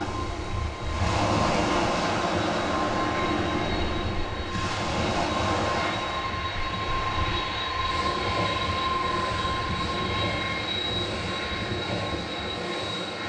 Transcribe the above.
(no speech)